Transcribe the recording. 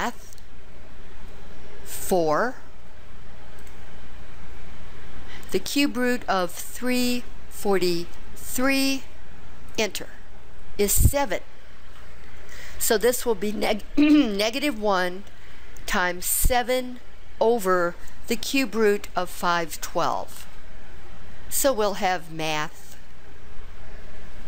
4. The cube root of 343, enter, is 7. So this will be negative 1 times 7 over the cube root of 512. So we'll have math